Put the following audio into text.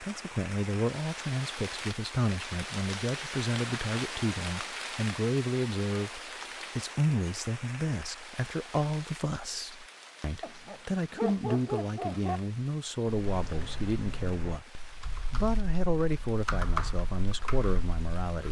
Consequently, they were all transfixed with astonishment when the judge presented the target to them and gravely observed, "It's only second best, after all the fuss." That I couldn't do the like again with no sort of wobbles, he didn't care what. But I had already fortified myself on this quarter of my morality.